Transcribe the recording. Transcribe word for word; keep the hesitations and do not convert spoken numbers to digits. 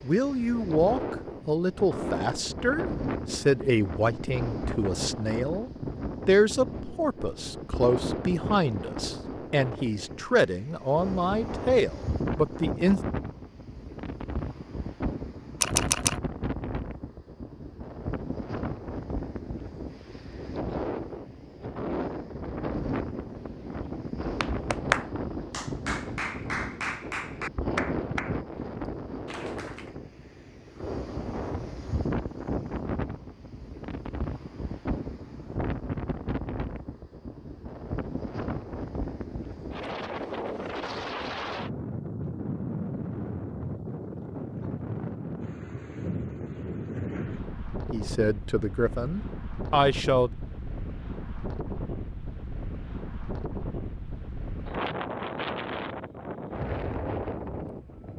"Will you walk a little faster?" said a whiting to a snail. "There's a porpoise close behind us, and he's treading on my tail." But the instant he said to the Gryphon, "I shall..."